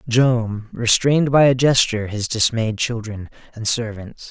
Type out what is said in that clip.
Joam, restrained by a gesture, his dismayed children and servants.